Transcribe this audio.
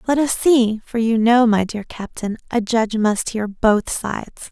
Let us see, for you know, my dear captain, a judge must hear both sides.